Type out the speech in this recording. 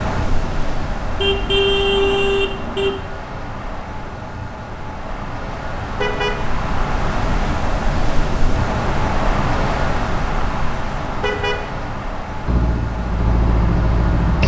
(no speech)